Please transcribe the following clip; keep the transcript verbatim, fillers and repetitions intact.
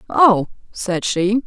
"Oh," said she,